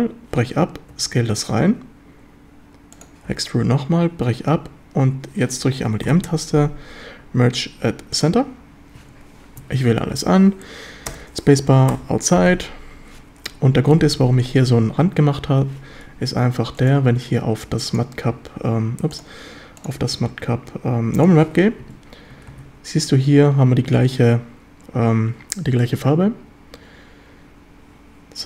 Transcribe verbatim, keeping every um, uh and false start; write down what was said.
brech ab, scale das rein, extrude nochmal, brech ab und jetzt drücke ich einmal die M-Taste, Merge at Center. Ich wähle alles an, Spacebar Outside und der Grund ist, warum ich hier so einen Rand gemacht habe, ist einfach der, wenn ich hier auf das Matcap, ähm, ups, auf das Matcap ähm, Normal Map gehe, siehst du hier haben wir die gleiche, ähm, die gleiche Farbe.